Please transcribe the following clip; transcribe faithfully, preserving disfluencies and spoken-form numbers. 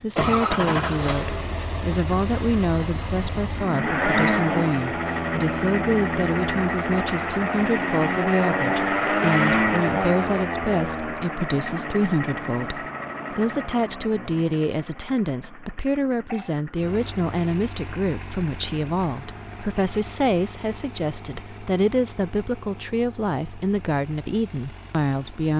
This territory, he wrote, is of all that we know the best by far for producing grain. It is so good that it returns as much as two hundredfold for the average, and, when it bears at its best, it produces three hundredfold. Those attached to a deity as attendants appear to represent the original animistic group from which he evolved. Professor Sayce has suggested that it is the biblical tree of life in the Garden of Eden, miles beyond